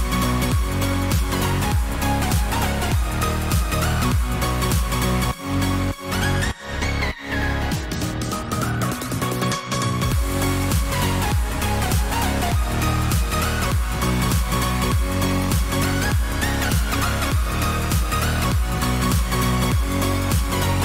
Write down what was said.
(no speech)